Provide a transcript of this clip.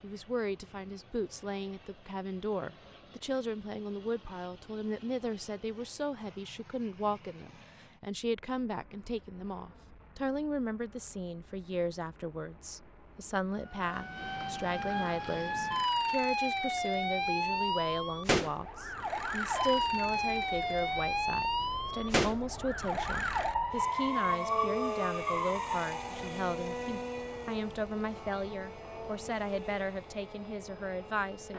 He was worried to find his boots lying at the cabin door. The children playing on the woodpile told him that Mither said they were so heavy she couldn't walk in them, and she had come back and taken them off. Tarling remembered the scene for years afterwards. The sunlit path, straggling idlers, carriages pursuing their leisurely way along the walks, and the stiff military figure of Whiteside, standing almost to attention, his keen eyes peering down at the little cards which he held in the. He triumphed over my failure, or said I had better have taken his or her advice and